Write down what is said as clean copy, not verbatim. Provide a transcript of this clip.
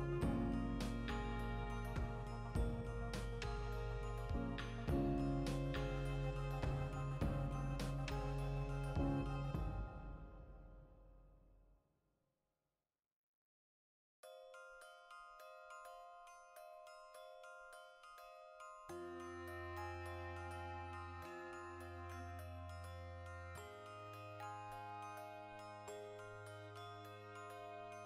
(no speech)